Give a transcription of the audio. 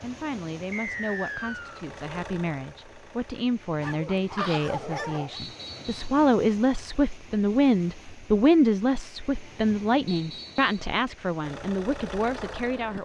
And finally, they must know what constitutes a happy marriage, what to aim for in their day-to-day association. The swallow is less swift than the wind is less swift than the lightning. Forgotten to ask for one, and the wicked dwarfs had carried out her